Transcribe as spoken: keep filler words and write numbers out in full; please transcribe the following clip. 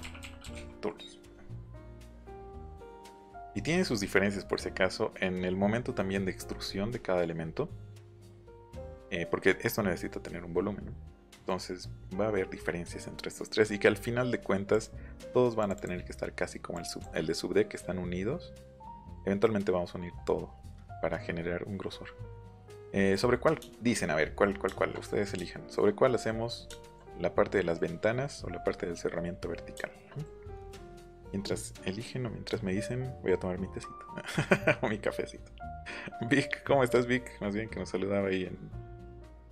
Tools. Y tiene sus diferencias, por si acaso, en el momento también de extrusión de cada elemento. Eh, porque esto necesita tener un volumen, ¿no? Entonces va a haber diferencias entre estos tres y que al final de cuentas todos van a tener que estar casi como el, sub, el de Subdeck, que están unidos. Eventualmente vamos a unir todo para generar un grosor. Eh, ¿Sobre cuál dicen? A ver, ¿cuál, cuál, cuál? Ustedes elijan. ¿Sobre cuál hacemos la parte de las ventanas o la parte del cerramiento vertical? Mientras eligen o mientras me dicen, voy a tomar mi tecito o mi cafecito. Vic, ¿cómo estás, Vic? Más bien que nos saludaba ahí en,